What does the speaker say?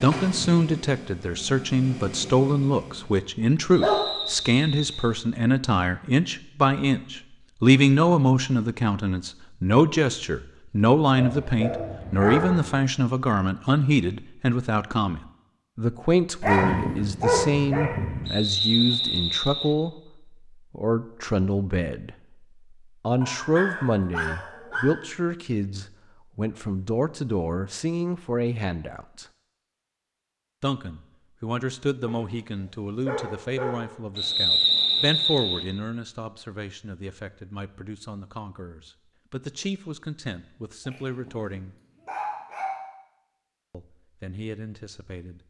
Duncan soon detected their searching but stolen looks, which, in truth, scanned his person and attire inch by inch, leaving no emotion of the countenance, no gesture, no line of the paint, nor even the fashion of a garment unheeded and without comment. The quaint word is the same as used in truckle or trundle bed. On Shrove Monday, Wiltshire kids went from door to door singing for a handout. Duncan, who understood the Mohican to allude to the fatal rifle of the scout, bent forward in earnest observation of the effect it might produce on the conquerors. But the chief was content with simply retorting than he had anticipated.